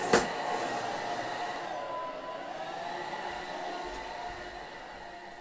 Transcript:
(no speech)